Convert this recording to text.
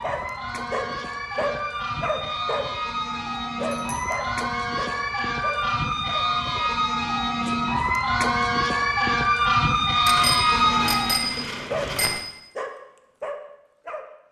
(no speech)